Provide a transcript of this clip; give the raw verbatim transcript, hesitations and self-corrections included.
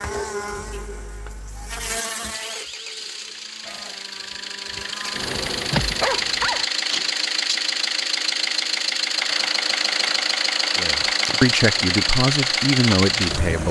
Pre-check you deposit even though it be payable.